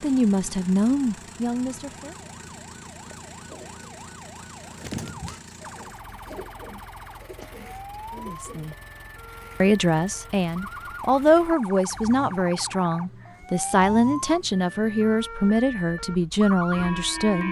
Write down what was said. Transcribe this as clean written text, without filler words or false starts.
Then you must have known, young Mr. Fur. Address, and, although her voice was not very strong, the silent intention of her hearers permitted her to be generally understood.